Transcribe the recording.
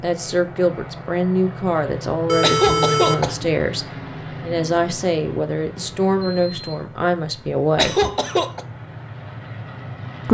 That's Sir Gilbert's brand new car that's all ready for me downstairs. And as I say, whether it's storm or no storm, I must be away.